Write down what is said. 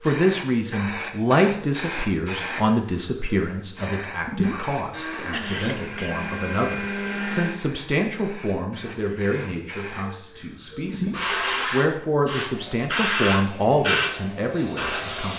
For this reason, light disappears on the disappearance of its active cause, accidental form of another, since substantial forms of their very nature constitute species, wherefore the substantial form always and everywhere accompanies